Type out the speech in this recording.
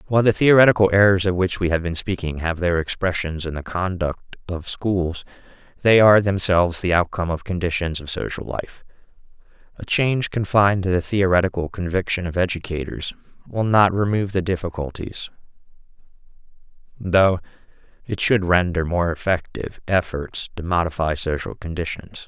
While the theoretical errors of which we have been speaking have their expressions in the conduct of schools, they are themselves the outcome of conditions of social life. A change confined to the theoretical conviction of educators will not remove the difficulties, though it should render more effective efforts to modify social conditions.